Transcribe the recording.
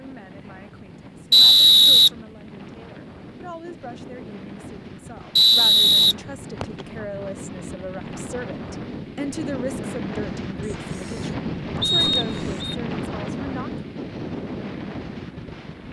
men of my acquaintance who rather stood from a London tailor would always brush their evening suit themselves, rather than entrust it to the carelessness of a rough servant, and to the risks of dirt and grease in the kitchen. For in those days servants' halls were not